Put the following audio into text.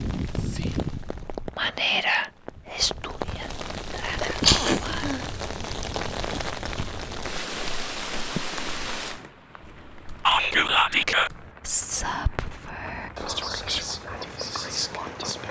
Sí. Manera estudia Dragon Ball. Underlanica. Subverse.